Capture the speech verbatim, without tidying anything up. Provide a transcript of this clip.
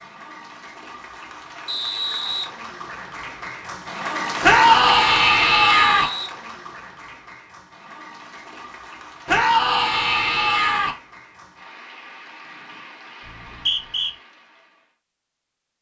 (no speech)